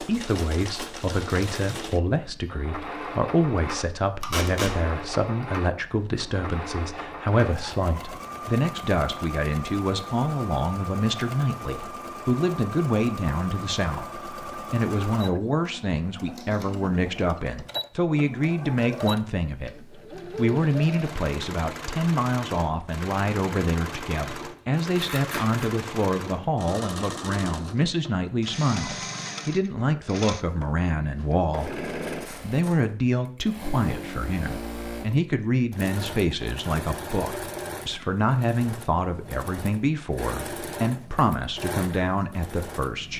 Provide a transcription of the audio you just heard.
Ether waves of a greater or less degree are always set up whenever there are sudden electrical disturbances, however slight. The next dust we got into was all along of a Mr. Knightley, who lived a good way down to the south, and it was one of the worst things we ever were mixed up in, so we agreed to make one thing of it. We were to meet at a place about 10 miles off and ride over there together. As they stepped onto the floor of the hall and looked round, Mrs. Knightley smiled. He didn't like the look of Moran and Wall. They were a deal too quiet for him, and he could read men's faces like a book. For not having thought of everything before and promised to come down at the first chance.